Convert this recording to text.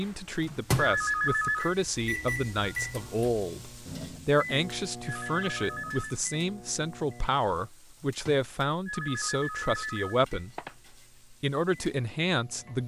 seem to treat the press with the courtesy of the knights of old. They are anxious to furnish it with the same central power which they have found to be so trusty a weapon, in order to enhance the